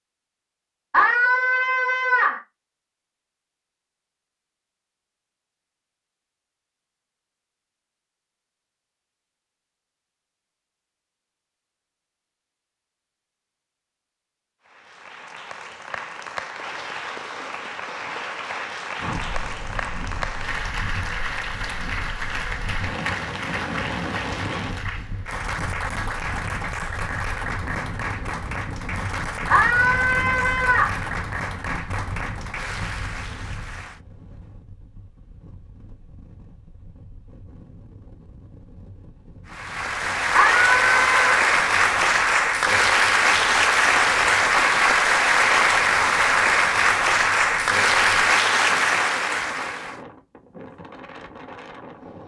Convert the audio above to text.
(no speech)